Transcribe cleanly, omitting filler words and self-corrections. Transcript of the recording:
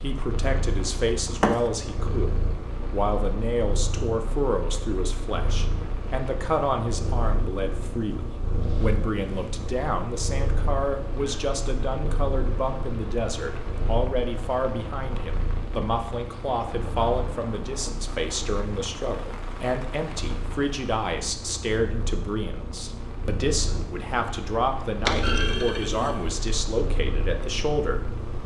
He protected his face as well as he could, while the nails tore furrows through his flesh, and the cut on his arm bled freely. When Brian looked down, the sandcar was just a dun-colored bump in the desert, already far behind him. The muffling cloth had fallen from the distant space during the struggle, and empty, frigid eyes stared into Brian's. Madison would have to drop the knife before his arm was dislocated at the shoulder.